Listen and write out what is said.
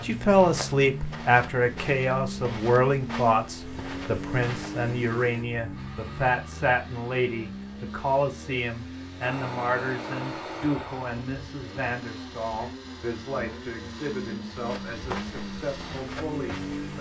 She fell asleep after a chaos of whirling thoughts, the prince and Urania, the fat satin lady, the Colosseum, and the martyrs, and Duco and Mrs. van der Staal, his life to exhibit himself as a successful bully.